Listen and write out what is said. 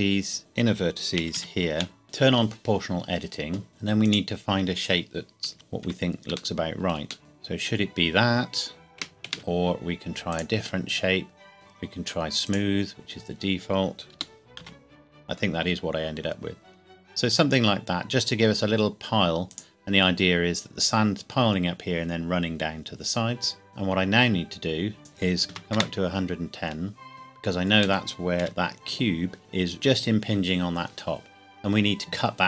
these inner vertices here, turn on proportional editing, and then we need to find a shape that's what we think looks about right. So should it be that, or we can try a different shape. We can try smooth, which is the default. I think that is what I ended up with. So something like that, just to give us a little pile, and the idea is that the sand's piling up here and then running down to the sides. And what I now need to do is come up to 110, because I know that's where that cube is just impinging on that top, and we need to cut that